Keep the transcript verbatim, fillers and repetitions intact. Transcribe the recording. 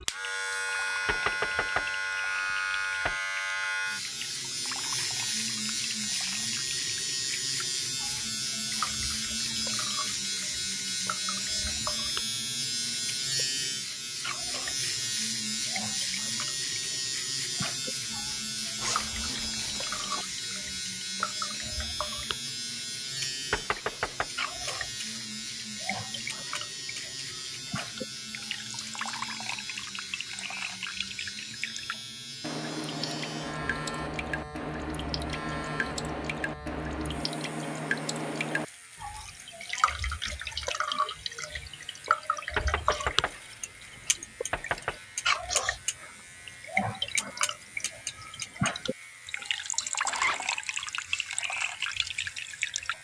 (no speech)